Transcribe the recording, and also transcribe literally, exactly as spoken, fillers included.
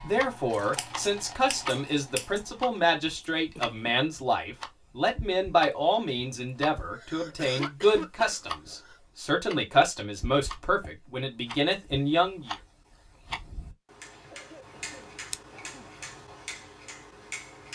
Therefore, since custom is the principal magistrate of man's life, let men by all means endeavor to obtain good customs. Certainly custom is most perfect when it beginneth in young years.